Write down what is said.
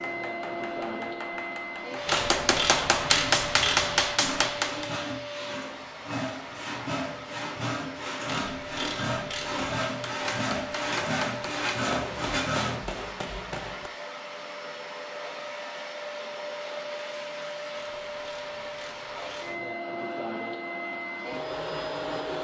(no speech)